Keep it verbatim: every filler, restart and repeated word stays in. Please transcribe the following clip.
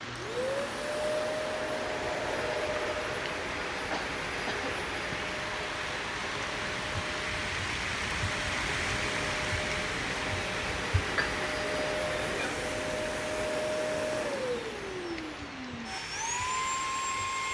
(no speech)